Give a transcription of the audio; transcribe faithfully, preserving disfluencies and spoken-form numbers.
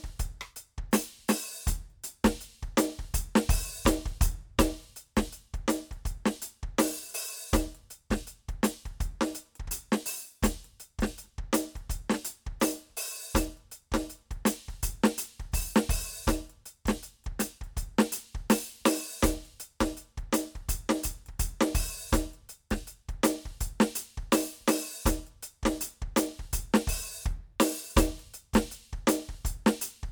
(no speech)